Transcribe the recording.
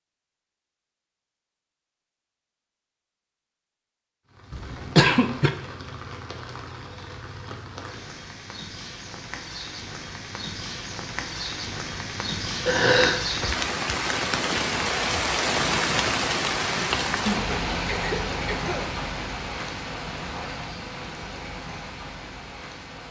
(no speech)